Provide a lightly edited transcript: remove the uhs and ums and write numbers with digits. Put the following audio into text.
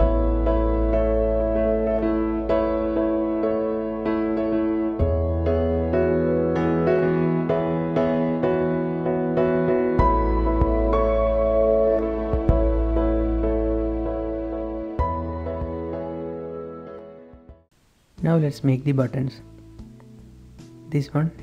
Now let's make the buttons. This one